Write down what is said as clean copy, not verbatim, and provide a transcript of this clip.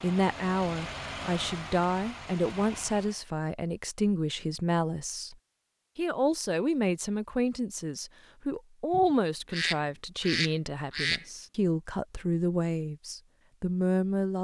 In that hour I should die and at once satisfy and extinguish his malice. Here also we made some acquaintances, who almost contrived to cheat me into happiness. Keel cut through the waves, the murmur